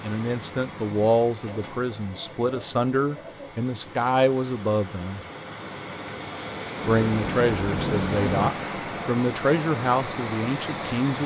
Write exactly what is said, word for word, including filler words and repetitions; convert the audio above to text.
In an instant the walls of the prison split asunder, and the sky was above them. "Bring the treasure," said Zadok, "from the treasure house of the ancient kings